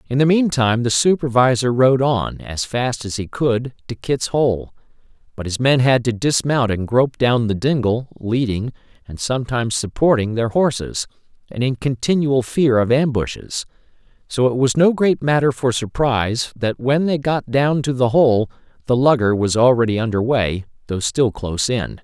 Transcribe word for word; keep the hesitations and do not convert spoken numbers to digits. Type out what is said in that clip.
In the meantime, the supervisor rode on as fast as he could to Kit's Hole, but his men had to dismount and grope down the dingle, leading and sometimes supporting their horses, and in continual fear of ambushes. So it was no great matter for surprise that when they got down to the hole, the lugger was already under way, though still close in.